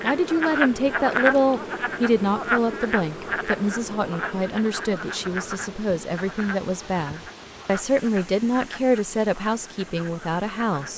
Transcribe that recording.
Why did you let him take that little " He did not fill up the blank, but Mrs. Houghton quite understood that she was to suppose everything that was bad. "I certainly did not care to set up housekeeping without a house.